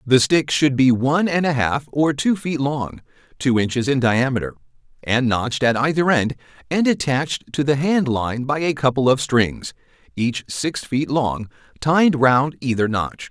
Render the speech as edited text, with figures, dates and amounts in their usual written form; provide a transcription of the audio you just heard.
The stick should be 1½ or 2 feet long, 2 inches in diameter, and notched at either end and attached to the hand line by a couple of strings, each 6 feet long, tied round either notch.